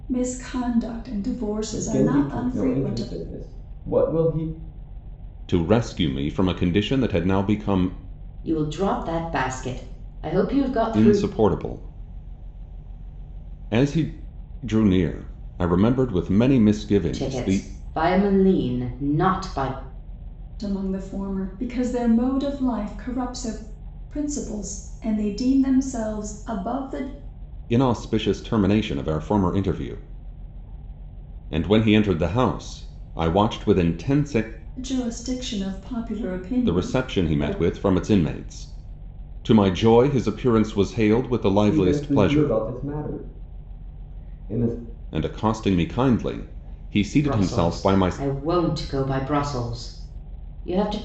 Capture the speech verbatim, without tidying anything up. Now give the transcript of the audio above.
Misconduct and divorces are not unfrequent. What will he... To rescue me from a condition that had now become... You will drop that basket. I hope you have got through... Insupportable. As he drew near, I remembered with many misgivings Tickets. the... By a Malene, not by... Among the former, because their mode of life corrupts their principles, and they deem themselves above the... inauspicious termination of our former interview. And when he entered the house, I watched with intense... jurisdiction of popular opinion. The reception he met with from its inmates. To my joy, his appearance was hailed with the liveliest pleasure. About this matter. In this... And accosting me kindly, he seated Brussels. himself by my... I won't go by Brussels. You have to